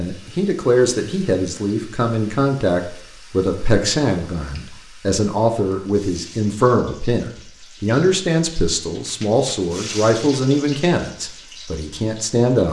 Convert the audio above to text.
He declares that he had his leaf come in contact with a Pecksham as an author with his infernal pen. He understands pistols, small swords, rifles, and even cannons, but he can't stand up